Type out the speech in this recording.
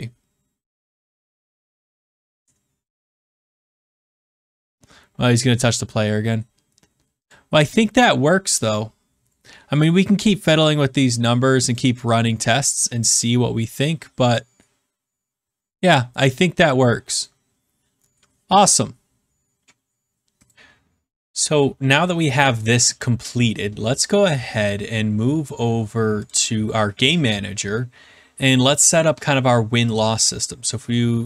Well, he's going to touch the player again. Well, I think that works, though. I mean, we can keep fiddling with these numbers and keep running tests and see what we think, but yeah, I think that works. Awesome. So now that we have this completed, let's go ahead and move over to our game manager and let's set up kind of our win-loss system. So if you